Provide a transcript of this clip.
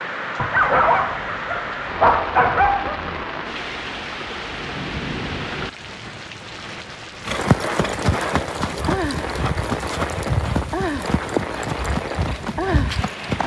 (no speech)